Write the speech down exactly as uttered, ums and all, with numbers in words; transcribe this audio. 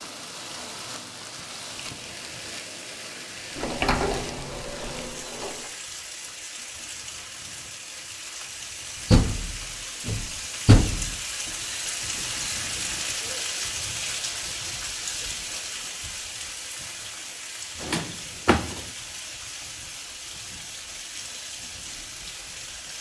(no speech)